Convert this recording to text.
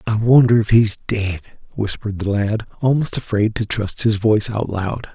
"I wonder if he's dead," whispered the lad, almost afraid to trust his voice out loud.